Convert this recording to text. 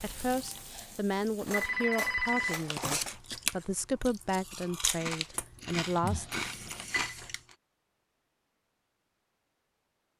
At first, the man would not hear of parting with it, but the skipper begged and prayed, and at last